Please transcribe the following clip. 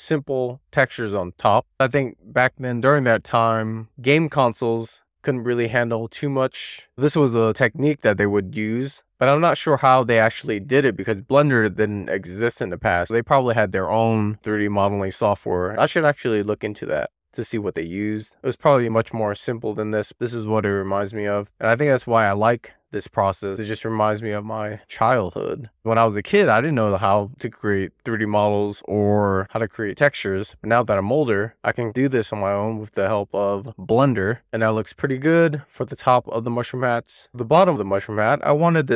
simple textures on top. I think back then, during that time, game consoles couldn't really handle too much. This was a technique that they would use, but I'm not sure how they actually did it because Blender didn't exist in the past. They probably had their own 3D modeling software. I should actually look into that to see what they used. It was probably much more simple than this. This is what it reminds me of. And I think that's why I like this process. It just reminds me of my childhood. When I was a kid, I didn't know how to create 3D models or how to create textures. But now that I'm older, I can do this on my own with the help of Blender. And that looks pretty good for the top of the mushroom hats. The bottom of the mushroom hat, I wanted this